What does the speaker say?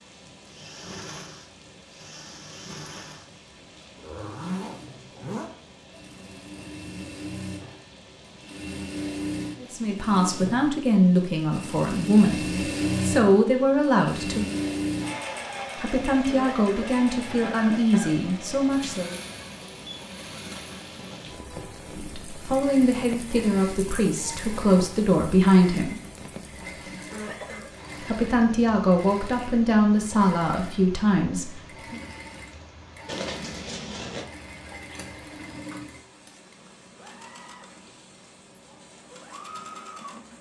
This may pass without again looking on a foreign woman, so they were allowed to. Capitan Tiago began to feel uneasy, so much so. Following the heavy figure of the priest who closed the door behind him. Capitan Tiago walked up and down the sala a few times.